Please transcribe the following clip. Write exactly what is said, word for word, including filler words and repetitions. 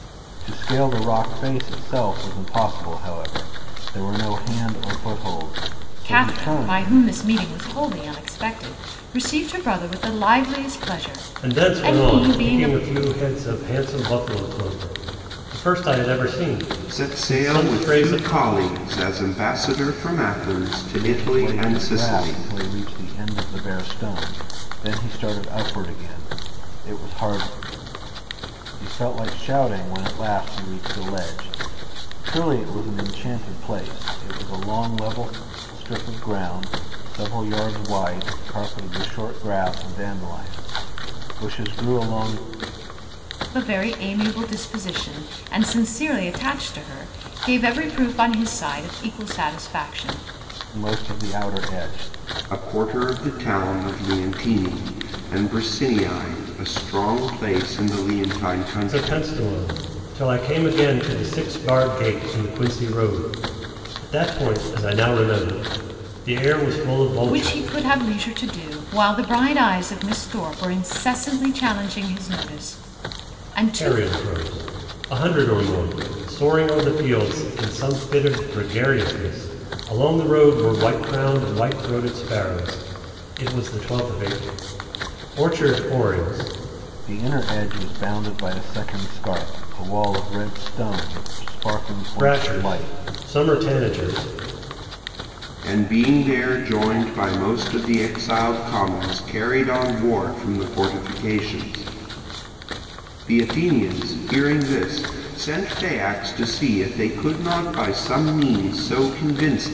To scale the rock face itself was impossible, however. There were no hand or footholds. So Catherine, by whom this meeting was wholly unexpected, received her brother with the liveliest pleasure. And thence went on, taking a few heads of handsome buffalo clover, the first I had ever seen. Set sail with two colleagues as ambassador from Athens to Italy and Sicily. Until he reached the end of the bare stone. Then he started upward again. It was hard. He felt like shouting when at last he reached the ledge. Truly it was an enchanted place. It was a long level strip of ground, several yards wide, carpeted with short grass and dandelions. Bushes grew along. A very amiable disposition, and sincerely attached to her, gave every proof on his side of equal satisfaction. Most of the outer edge. A quarter of the town of Leontini, and Bricinii, a strong place in the Leontine country. The Penstola, till I came again to the six-barred gate in the Quincy Road. At that point, as I now remember, the air was full of vultures. Which he could have leisure to do, while the bright eyes of Miss Thorpe were incessantly challenging his notice. And two Ariels rose, a hundred or more, soaring over the fields in some fit of gregariousness. Along the road were white-crowned and white-throated sparrows. It was the twelfth of April. Orchard orange. The inner edge was bounded by a second scarp, a wall of red stone with sparkling points of light. Summer tanagers. And being there joined by most of the exiled commons, carried on war from the fortifications. The Athenians, hearing this, sent Phaeax to see if they could not by some means so convince